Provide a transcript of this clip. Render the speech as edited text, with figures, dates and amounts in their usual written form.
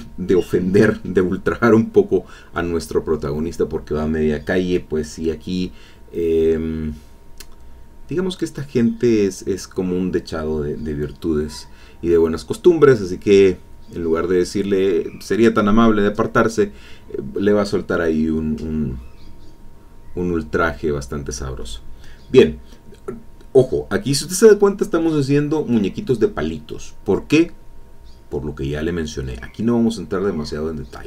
de ofender, de ultrajar un poco a nuestro protagonista porque va a media calle, pues, y aquí digamos que esta gente es como un dechado de virtudes y de buenas costumbres, así que en lugar de decirle sería tan amable de apartarse, le va a soltar ahí un ultraje bastante sabroso. Bien, ojo, aquí si usted se da cuenta estamos haciendo muñequitos de palitos. ¿Por qué? Por lo que ya le mencioné. Aquí no vamos a entrar demasiado en detalle.